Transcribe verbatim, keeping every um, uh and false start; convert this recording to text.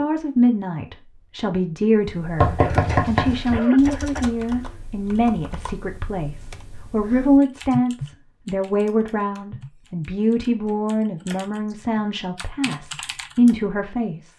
stars of midnight shall be dear to her, and she shall lean her ear in many a secret place, where rivulets dance their wayward round, and beauty born of murmuring sound shall pass into her face.